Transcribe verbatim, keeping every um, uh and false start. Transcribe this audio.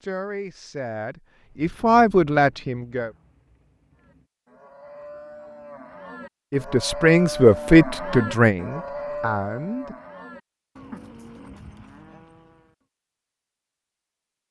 very sad if I would let him go. If the springs were fit to drink, and